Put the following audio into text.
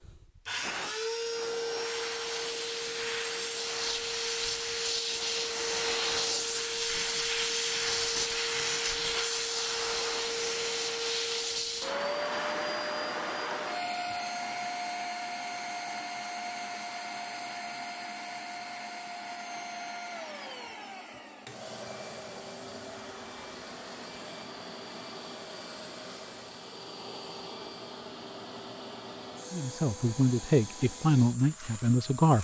Himself was going to take a final nightcap and a cigar.